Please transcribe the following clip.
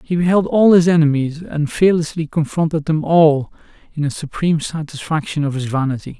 He beheld all his enemies and fearlessly confronted them all in a supreme satisfaction of his vanity.